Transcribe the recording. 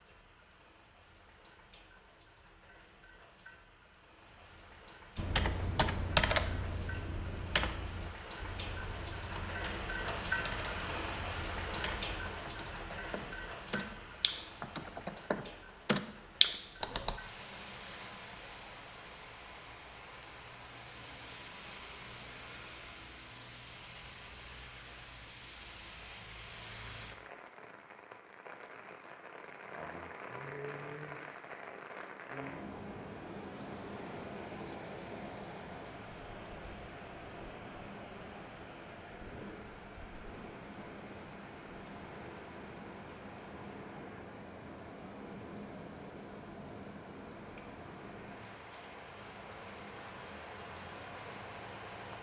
(no speech)